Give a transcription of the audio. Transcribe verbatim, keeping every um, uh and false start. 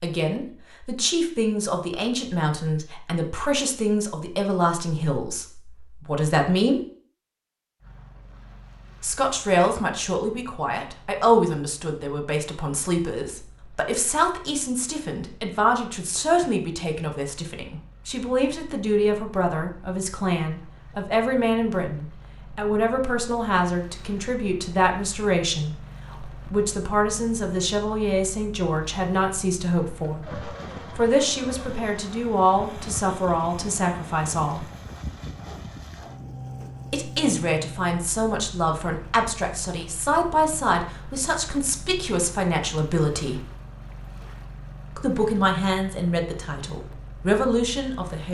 Again, the chief things of the ancient mountains and the precious things of the everlasting hills. What does that mean? Scotch rails might shortly be quiet. I always understood they were based upon sleepers. But if Southeastern stiffened, advantage should certainly be taken of their stiffening. She believed it the duty of her brother, of his clan, of every man in Britain, at whatever personal hazard, to contribute to that restoration which the partisans of the Chevalier Saint George had not ceased to hope for. For this she was prepared to do all, to suffer all, to sacrifice all. It is rare to find so much love for an abstract study side by side with such conspicuous financial ability. I took the book in my hands and read the title, Revolution of the